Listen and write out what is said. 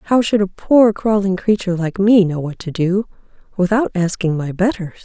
How should a poor crawling creature like me know what to do without asking my betters?